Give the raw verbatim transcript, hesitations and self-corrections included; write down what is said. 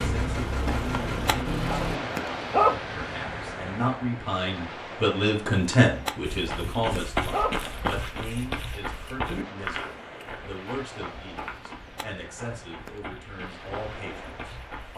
And not repine, but live content, which is the calmest thought. But pain is perfect misery, the worst of evils, and excessive overturns all patience.